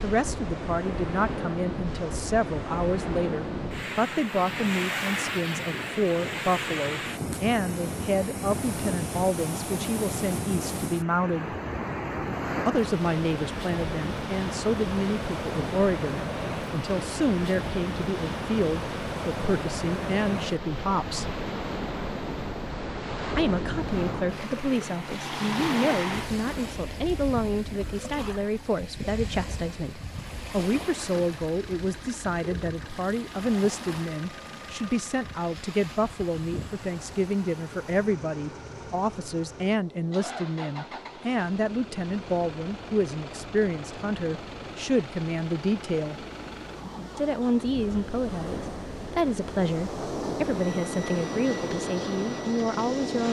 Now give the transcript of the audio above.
The rest of the party did not come in until several hours later, but they brought the meat and skins of 4 buffalo, and the head of Lieutenant Baldings, which he will send east to be mounted. Others of my neighbors planted them, and so did many people in Oregon, until soon there came to be a field for purchasing and shipping hops. I am a copying clerk at the police office, and you know you cannot insult any belonging to the constabulary force without a chastisement. A week or so ago, it was decided that a party of enlisted men should be sent out to get buffalo meat for Thanksgiving dinner for everybody, officers and enlisted men, and that Lieutenant Baldwin, who is an experienced hunter, should command the detail. Sit at one's ease and poetize. That is a pleasure. Everybody has something agreeable to say to you, and you are always your own